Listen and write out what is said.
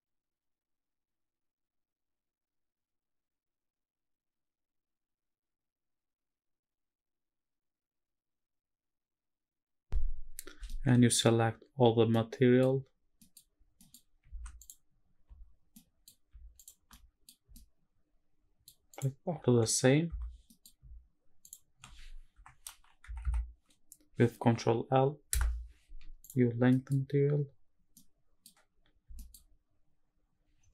And you select all the material. Click after the same. With Ctrl L, you link the material.